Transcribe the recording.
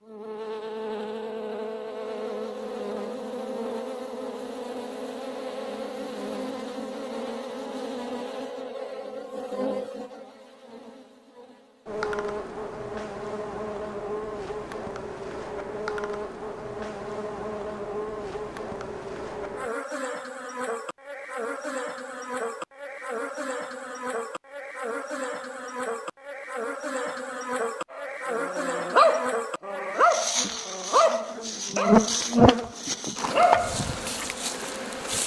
(no speech)